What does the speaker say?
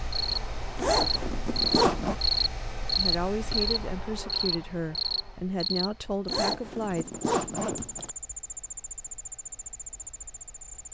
had always hated and persecuted her, and had now told a pack of lies